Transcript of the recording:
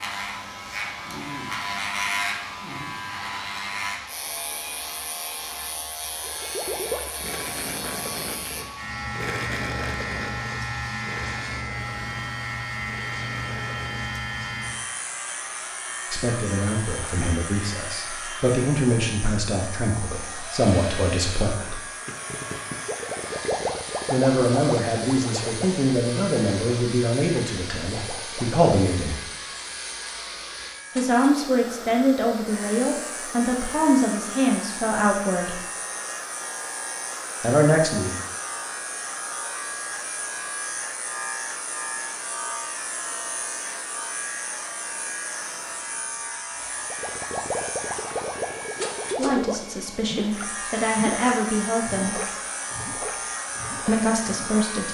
Expected an outbreak from him at recess, but the intermission passed off tranquilly, somewhat to our disappointment. Whenever a member had reasons for thinking that another member would be unable to attend, we called the meeting. His arms were extended over the rail, and the palms of his hands fell outward. At our next meeting, slightest suspicion that I had ever beheld them, Augustus burst into